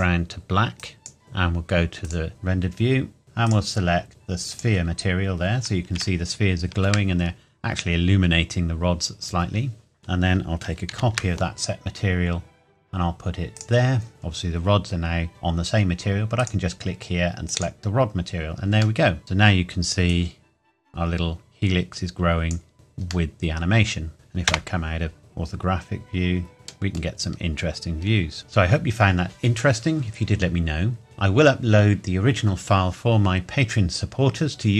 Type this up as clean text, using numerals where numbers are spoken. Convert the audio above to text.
background to black, and we'll go to the rendered view and we'll select the sphere material there, so you can see the spheres are glowing and they're actually illuminating the rods slightly. And then I'll take a copy of that set material and I'll put it there. Obviously the rods are now on the same material, but I can just click here and select the rod material, and there we go. So now you can see our little helix is growing with the animation. And if I come out of orthographic view, we can get some interesting views. So I hope you found that interesting. If you did, let me know. I will upload the original file for my Patreon supporters to use